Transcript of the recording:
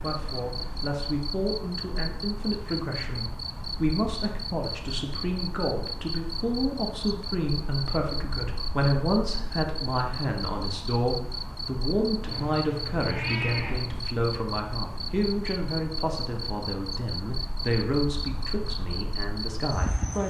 Wherefore, lest we fall into an infinite regression, we must acknowledge the Supreme God to be full of supreme and perfect good. When I once had my hand on his door, the warm tide of courage began again to flow from my heart. Huge and very positive, for though dim, they rose betwixt me and the sky.